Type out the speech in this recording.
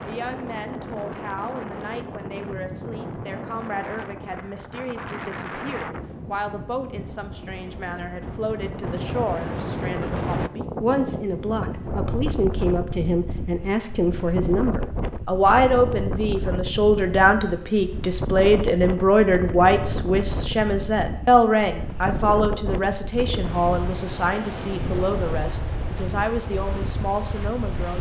The young men told how, in the night when they were asleep, their comrade Ervic had mysteriously disappeared, while the boat in some strange manner had floated to the shore and was stranded upon the beach. Once, in a block, a policeman came up to him and asked him for his number. A wide-open V from the shoulder down to the peak displayed an embroidered white Swiss chemisette. Bell rang. I followed to the recitation hall and was assigned a seat below the rest, because I was the only small Sonoma girl